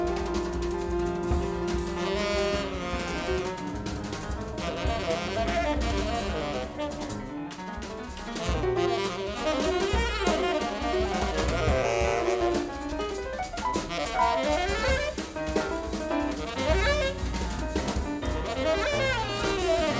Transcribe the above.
(no speech)